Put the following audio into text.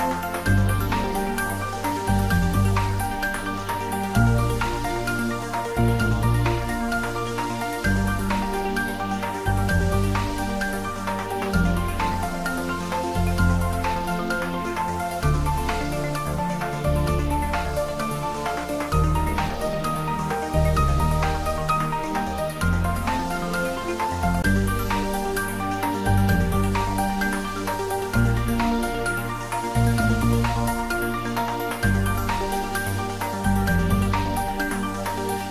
(no speech)